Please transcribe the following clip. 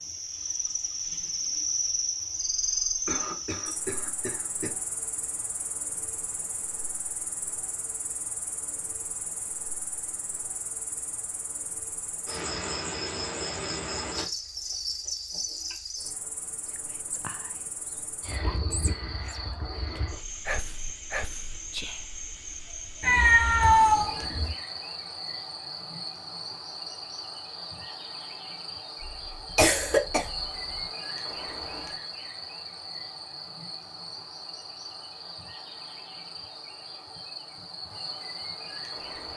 (no speech)